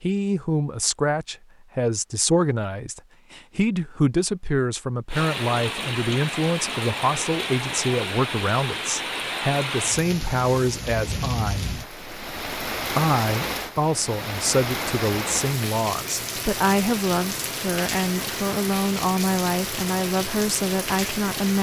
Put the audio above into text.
he whom a scratch has disorganized, he who disappears from apparent life under the influence of the hostile agency at work around us, had the same powers as I. I also am subject to the same laws. But I have loved her and her alone all my life, and I love her so that I cannot imagine